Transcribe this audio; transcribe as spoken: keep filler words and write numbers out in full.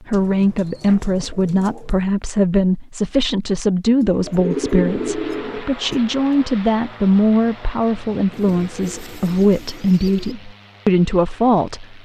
Her rank of empress would not perhaps have been sufficient to subdue those bold spirits, but she joined to that the more powerful influences of wit and beauty. Into a fault